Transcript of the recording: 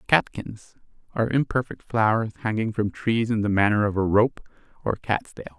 Catkins are imperfect flowers hanging from trees in the manner of a rope or cat's tail.